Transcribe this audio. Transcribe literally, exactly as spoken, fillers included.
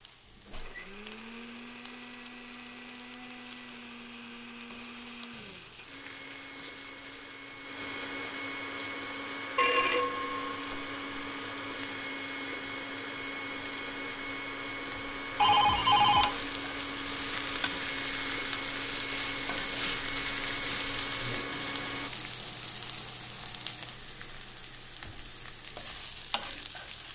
(no speech)